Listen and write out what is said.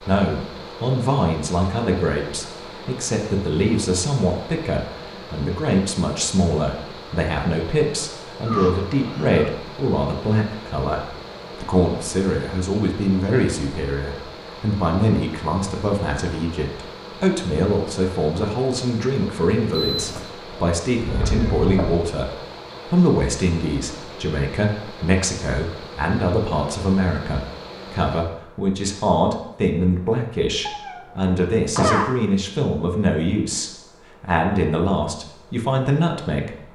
No, on vines like other grapes, except that the leaves are somewhat thicker and the grapes much smaller. They have no pips and are of a deep red or rather black colour. The corn of Syria has always been very superior, and by many classed above that of Egypt. Oatmeal also forms a wholesome drink for invalids, by steeping it in boiling water. From the West Indies, Jamaica, Mexico, and other parts of America. Cover, which is hard, thin and blackish. Under this is a greenish film of no use. And in the last, you find the nutmeg,